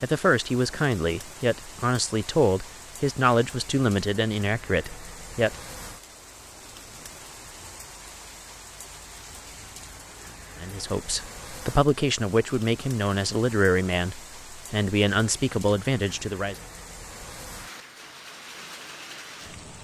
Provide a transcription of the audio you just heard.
At the first he was kindly, yet honestly told his knowledge was too limited and inaccurate, yet and his hopes, the publication of which would make him known as a literary man, and be an unspeakable advantage to the rising.